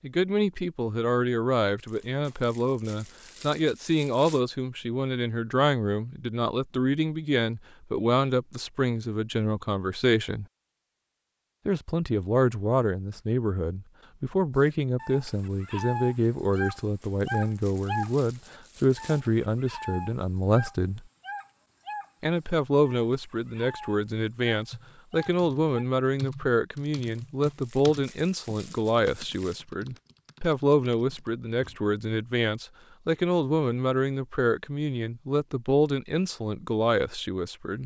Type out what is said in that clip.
A good many people had already arrived, but Anna Pavlovna, not yet seeing all those whom she wanted in her drawing room, did not let the reading begin, but wound up the springs of a general conversation. "There is plenty of large water in this neighborhood." Before breaking up the assembly, Cazembe gave orders to let the white man go where he would, through his country, undisturbed and unmolested. Anna Pavlovna whispered the next words in advance, like an old woman muttering the prayer at communion. "Let the bold and insolent Goliath," she whispered. Pavlovna whispered the next words in advance, like an old woman muttering the prayer at communion. "Let the bold and insolent Goliath," she whispered.